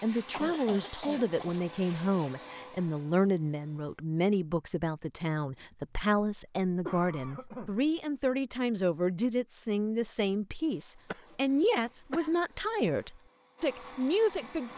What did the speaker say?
and the travelers told of it when they came home, and the learned men wrote many books about the town, the palace, and the garden. 33 times over did it sing the same piece, and yet was not tired. Music, the